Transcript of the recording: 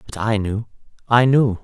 But I knew.